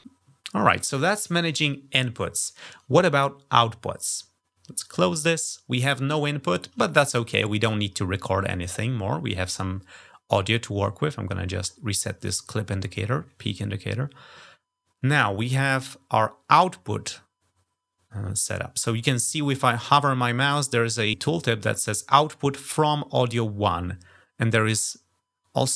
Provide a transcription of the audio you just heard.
All right, so that's managing inputs. What about outputs? Let's close this. We have no input, but that's okay. We don't need to record anything more. We have some audio to work with. I'm going to just reset this clip indicator, peak indicator. Now we have our output set up. So you can see if I hover my mouse, there is a tooltip that says output from audio 1. And there is also